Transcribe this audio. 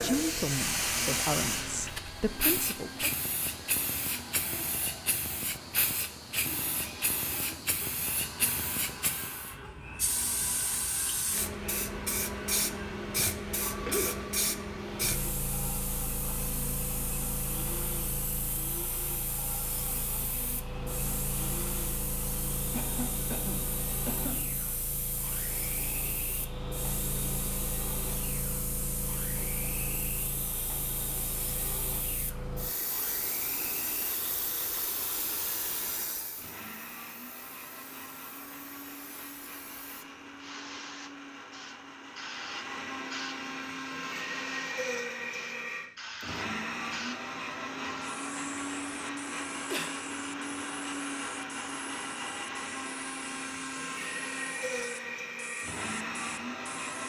Gentlemen, said Aramis, the principal.